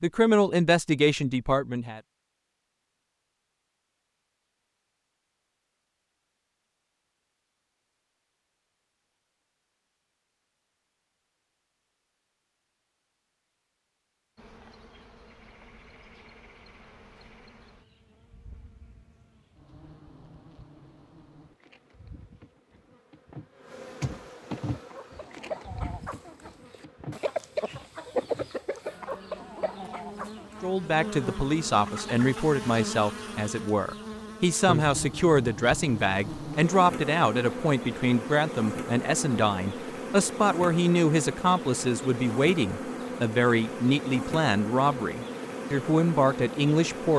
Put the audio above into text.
The Criminal Investigation Department had strolled back to the police office and reported myself, as it were. He somehow secured the dressing bag and dropped it out at a point between Grantham and Essendine, a spot where he knew his accomplices would be waiting, a very neatly planned robbery. Who embarked at English Port